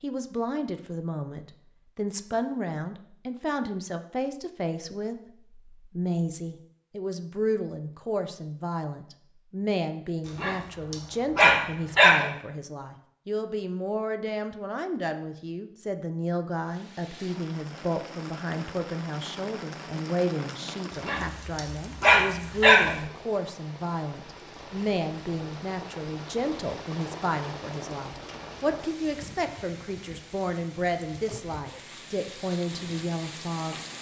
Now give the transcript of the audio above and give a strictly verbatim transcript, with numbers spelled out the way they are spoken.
He was blinded for the moment, then spun round and found himself face to face with Maisie. It was brutal and coarse and violent, man being naturally gentle when he's fighting for his life. "You'll be more damned when I'm done with you," said the Nilghai, upheaving his bulk from behind Torpenhow's shoulder and waving a sheet of half-dry legs. It was brutal and coarse and violent, man being naturally gentle when he's fighting for his life. "What can you expect from creatures born and bred in this life?" Dick pointed to the yellow fog.